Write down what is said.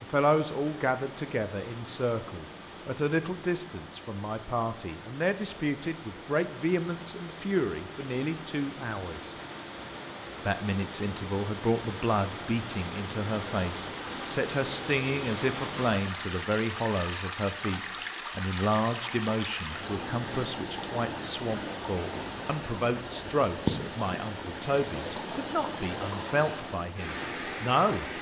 The fellows all gathered together in circle at a little distance from my party, and there disputed with great vehemence and fury for nearly 2 hours. That minute's interval had brought the blood beating into her face, set her stinging as if aflame to the very hollows of her feet, and enlarged emotion to a compass which quite swamped thought. Unprovoked strokes of my Uncle Toby's could not be unfelt by him. No,